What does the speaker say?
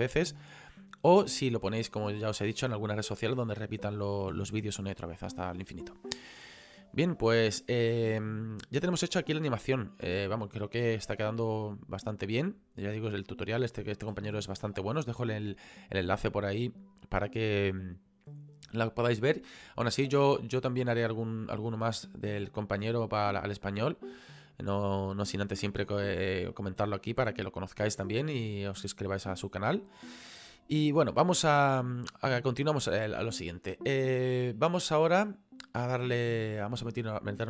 veces, o si lo ponéis, como ya os he dicho, en alguna red social donde repitan los vídeos una y otra vez hasta el infinito. Bien, pues ya tenemos hecho aquí la animación. Vamos, creo que está quedando bastante bien. Ya digo, el tutorial, este compañero es bastante bueno. Os dejo el enlace por ahí para que la podáis ver. Aún así, yo también haré alguno más del compañero al español. No sin antes siempre comentarlo aquí para que lo conozcáis también y os suscribáis a su canal. Y bueno, vamos continuamos a lo siguiente. Vamos ahora a meternos